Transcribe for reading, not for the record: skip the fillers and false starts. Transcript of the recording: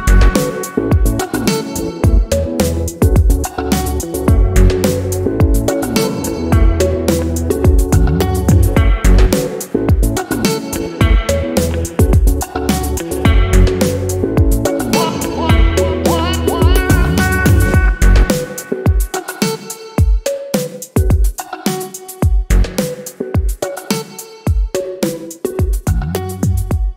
(no speech)